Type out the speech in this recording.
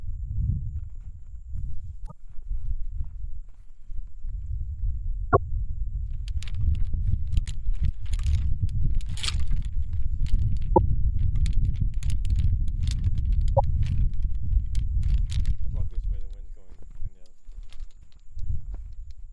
(no speech)